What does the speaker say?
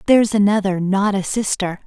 There's another, not a sister.